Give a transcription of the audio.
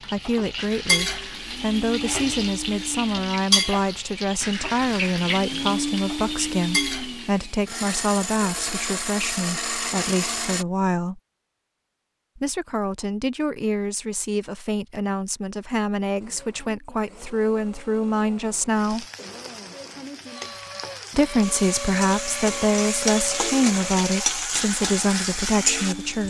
I feel it greatly, and though the season is midsummer, I am obliged to dress entirely in a light costume of buckskin, and to take Marsala baths which refresh me, at least for the while. Mr. Carleton, did your ears receive a faint announcement of ham and eggs which went quite through and through mine just now? Difference is, perhaps, that there is less shame about it, since it is under the protection of the Church.